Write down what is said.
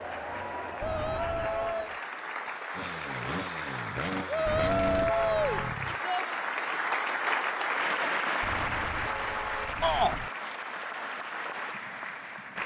Oh!